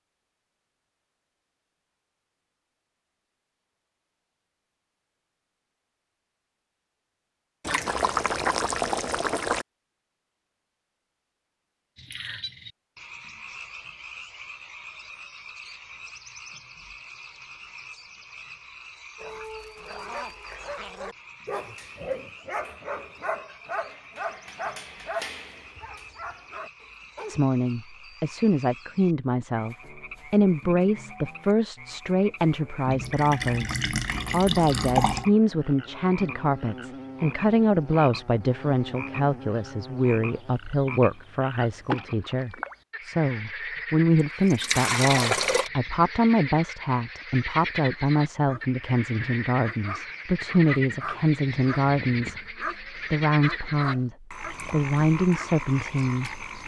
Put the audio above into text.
This morning, as soon as I've cleaned myself and embraced the first stray enterprise that offers, our Baghdad teems with enchanted carpets, and cutting out a blouse by differential calculus is weary, uphill work for a high school teacher. So, when we had finished that wall, I popped on my best hat and popped out by myself into Kensington Gardens. Opportunities of Kensington Gardens. The round pond, the winding serpentine,